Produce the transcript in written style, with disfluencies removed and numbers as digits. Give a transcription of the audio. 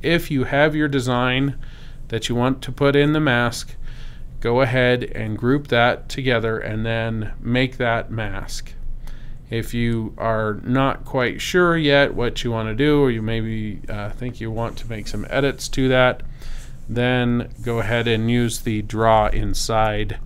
If you have your design that you want to put in the mask, go ahead and group that together and then make that mask. If you are not quite sure yet what you want to do, or you maybe think you want to make some edits to that, then go ahead and use the draw inside